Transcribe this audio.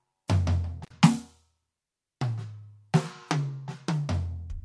(no speech)